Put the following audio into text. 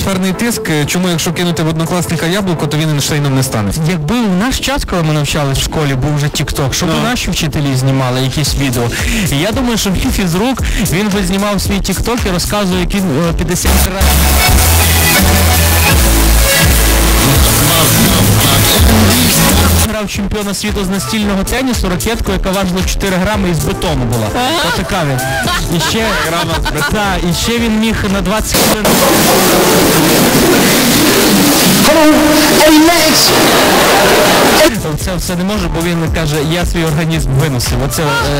Атмосферний тиск, чому якщо кинути в однокласника яблуко, то він Ейнштейном не стане? Якби у наш час, коли ми навчались в школі, був вже TikTok, щоб наші вчителі знімали якісь відео. І я думаю, що мій фізрук, він би знімав свій TikTok і розказує, як він 50 разів. Грав чемпіона світу з настільного тенісу ракетку, яка важила 4 грами і з бетону була. Отака він. І ще він міг на 20 хвилин... Це все не може, бо він каже, я свій організм виносив.